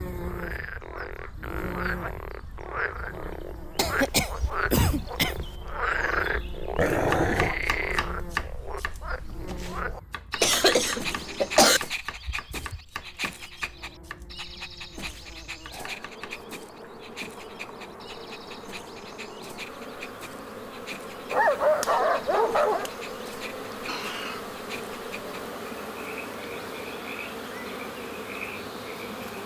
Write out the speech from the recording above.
(no speech)